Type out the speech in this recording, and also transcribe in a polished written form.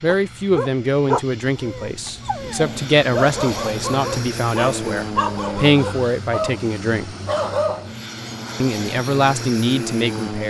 Very few of them go into a drinking place, except to get a resting place not to be found elsewhere, paying for it by taking a drink. In the everlasting need to make repairs.